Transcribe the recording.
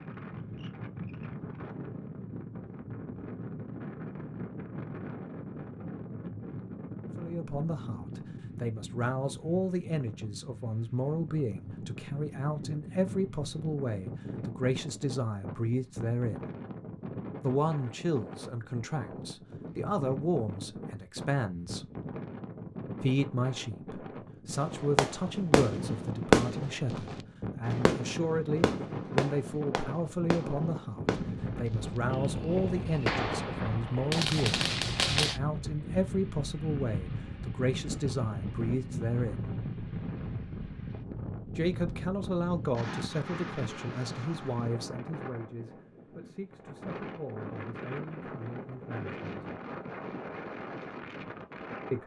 Upon the heart, they must rouse all the energies of one's moral being to carry out in every possible way the gracious desire breathed therein. The one chills and contracts, the other warms and expands. Feed my sheep. Such were the touching words of the departing shepherd, and assuredly, when they fall powerfully upon the heart, they must rouse all the energies of one's moral being to carry out in every possible way the gracious desire breathed therein. Jacob cannot allow God to settle the question as to his wives and his wages, but seeks to settle all by his own cunning and management.